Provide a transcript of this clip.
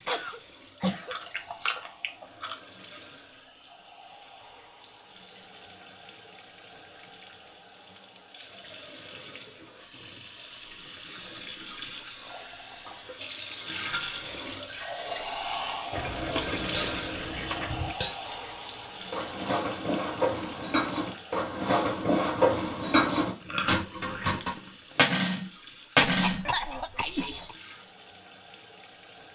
(no speech)